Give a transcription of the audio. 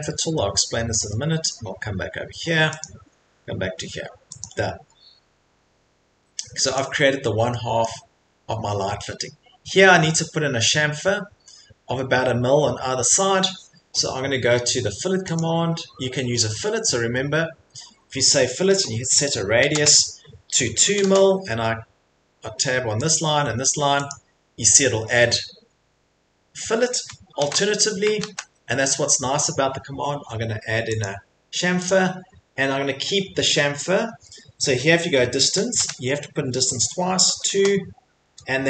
a tool. I'll explain this in a minute. And I'll come back over here, come back to here. Done. So I've created the 1/2 of my light fitting. Here I need to put in a chamfer of about 1 mil on either side. So I'm going to go to the fillet command. You can use a fillet. So remember, if you say fillet and you set a radius to 2 mil, and I tab on this line and this line, you see it'll add fillet. Alternatively, and that's what's nice about the command, I'm going to add in a chamfer, and I'm going to keep the chamfer. So here if you go distance, you have to put in distance twice, 2, and